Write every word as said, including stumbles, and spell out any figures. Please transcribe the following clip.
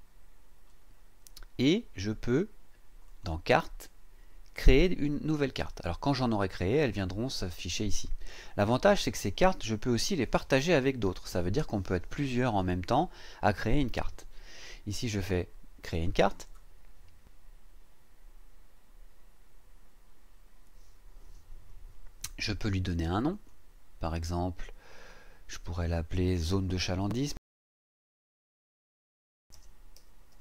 Et je peux, dans Carte, créer une nouvelle carte. Alors quand j'en aurai créé, elles viendront s'afficher ici. L'avantage, c'est que ces cartes, je peux aussi les partager avec d'autres. Ça veut dire qu'on peut être plusieurs en même temps à créer une carte. Ici, je fais créer une carte. Je peux lui donner un nom. Par exemple, je pourrais l'appeler zone de chalandise.